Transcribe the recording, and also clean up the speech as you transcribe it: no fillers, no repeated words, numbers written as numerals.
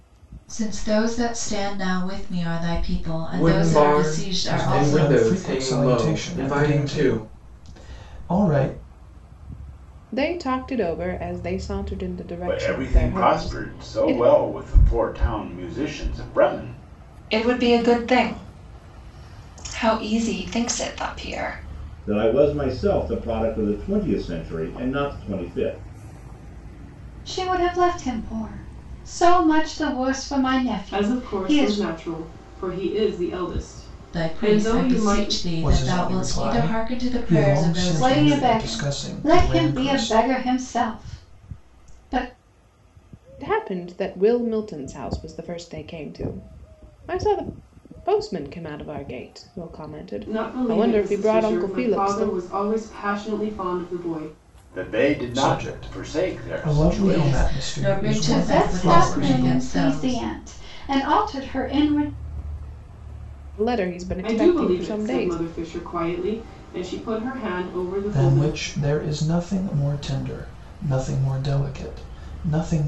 Since those that stand now with me are thy people, and those that are besieged are also windows hanging low, inviting too. All right. They talked it over as they sauntered in the direction of everything prospered so well with the 4 town musicians of Bremen. It would be a good thing. How easy he thinks it, thought Pierre. That I was myself the product of the 20th century and not the 25th. She would have left him poor. So much the worse for my nephew. As of course is natural, for he is the eldest. Thy praise I beseech thee that thou wilt either hearken to the prayers of those laying a beggar. Let him be a beggar himself. But it happened that Will Milton's house was the first they came to. I saw the postman come out of our gate, Will commented. I wonder if he brought Uncle Felix. My father was always passionately fond of the boy. That they did not forsake their situation, nor bring to that against the aunt, and altered her inward. Letter he's been expecting for some days. Mother Fisher quietly, and she put her hand over the than which there is nothing more tender, nothing more delicate, nothing